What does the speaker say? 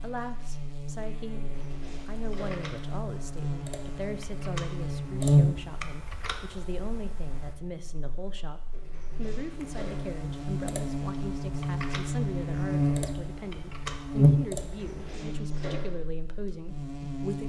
Alas, Psyche, I know one in which all is stable, but there sits already a spruce young shopman, which is the only thing that's amiss in the whole shop. From the roof inside the carriage, umbrellas, walking sticks, hats, and sundry other articles were depending, and hindered the view, which was particularly imposing, with